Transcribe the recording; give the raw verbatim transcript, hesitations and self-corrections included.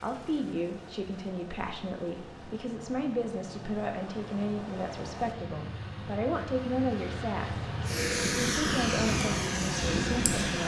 I'll feed you, she continued passionately, because it's my business to put up and take in anything that's respectable, but I won't take none of your sass. You think I'm unaffected, Mister